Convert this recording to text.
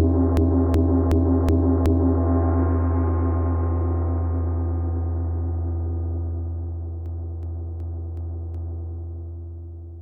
(no speech)